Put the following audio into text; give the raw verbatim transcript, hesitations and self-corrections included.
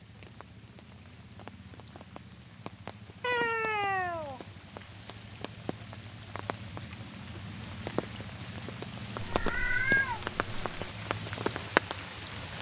(no speech)